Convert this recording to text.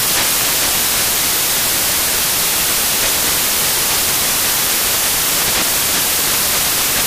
(no speech)